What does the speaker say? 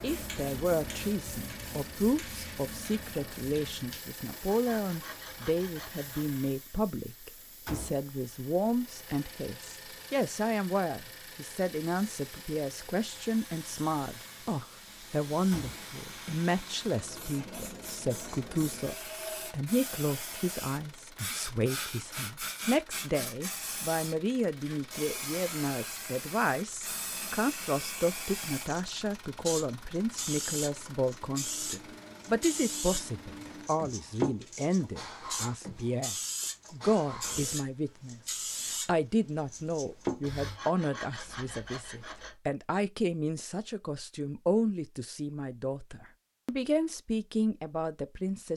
If there were treason or proofs of secret relations with Napoleon, they would have been made public, he said with warmth and haste. Yes, I am well, he said in answer to Pierre's question and smiled. Oh, a wonderful, matchless people, said Kutuzov, and he closed his eyes and swayed his head. Next day, by Maria Dmitrievna's advice, Count Rostov took Natasha to call on Prince Nicholas Bolkonsky. But is it possible all is really ended? Asked Pierre. God is my witness. I did not know you had honored us with a visit, and I came in such a costume only to see my daughter. He began speaking about the Princess